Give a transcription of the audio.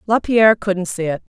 LaPierre couldn't see it.